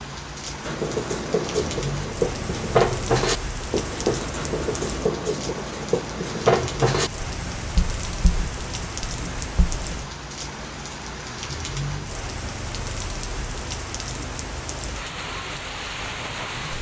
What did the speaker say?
(no speech)